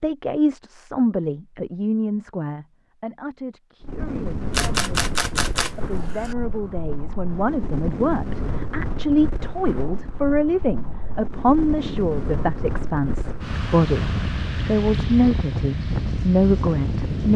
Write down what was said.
They gazed somberly at Union Square and uttered curious reminiscences of the venerable days when one of them had worked, actually toiled for a living, upon the shores of that expanse. Body. There was no pity, no regret,